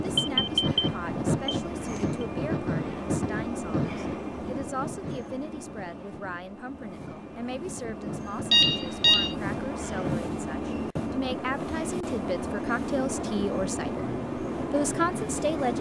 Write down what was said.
This snappy sweet pot is specially suited to a beer party and Steinsaltz. It is also the affinity spread with rye and pumpernickel, and may be served in small sandwiches or on crackers, celery, and such, to make appetizing tidbits for cocktails, tea, or cider. The Wisconsin State Legislature